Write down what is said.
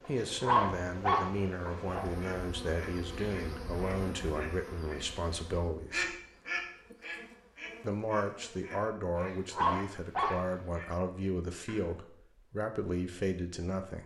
He assumed then the demeanor of one who knows that he is doomed alone to unwritten responsibilities. The march, the ardor which the youth had acquired when out of view of the field, rapidly faded to nothing.